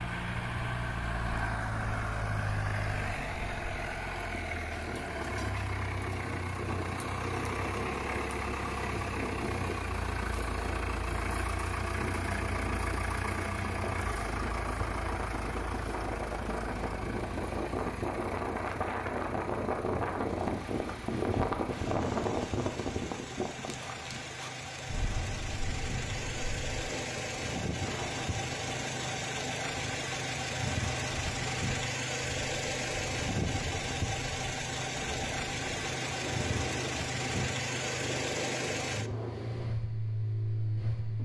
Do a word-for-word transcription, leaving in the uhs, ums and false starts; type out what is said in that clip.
(no speech)